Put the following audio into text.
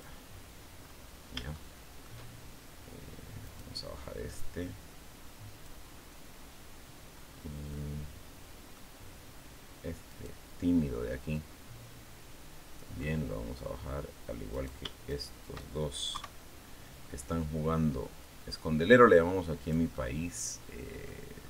Ya. Vamos a bajar este. Este tímido de aquí también lo vamos a bajar, al igual que estos dos que están jugando escondelero, le llamamos aquí en mi país.